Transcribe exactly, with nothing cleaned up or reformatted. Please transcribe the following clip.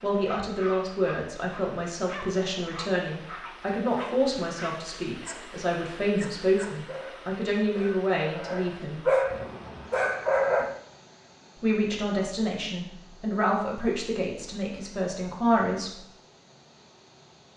While he uttered the last words, I felt my self-possession returning. I could not force myself to speak, as I would fain have spoken. I could only move away to leave him. We reached our destination, and Ralph approached the gates to make his first inquiries.